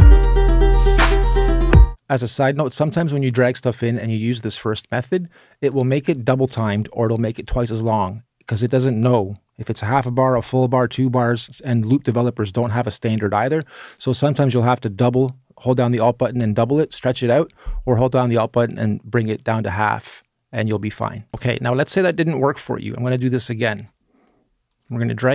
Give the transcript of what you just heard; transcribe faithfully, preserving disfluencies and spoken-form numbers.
As a side note, sometimes when you drag stuff in and you use this first method, it will make it double timed, or it'll make it twice as long because it doesn't know if it's a half a bar, a full bar, two bars, and loop developers don't have a standard either. So sometimes you'll have to double, hold down the Alt button and double it, stretch it out, or hold down the Alt button and bring it down to half, and you'll be fine. Okay, now let's say that didn't work for you. I'm going to do this again. We're going to drag